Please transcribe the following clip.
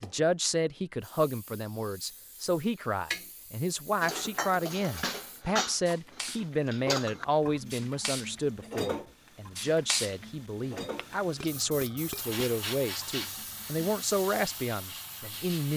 The judge said he could hug him for them words, so he cried, and his wife, she cried again. Pap said he'd been a man that had always been misunderstood before, and the judge said he believed it. I was getting sort of used to the widow's ways, too, and they weren't so raspy on me. And any